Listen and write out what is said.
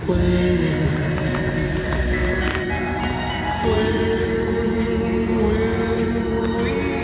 (no speech)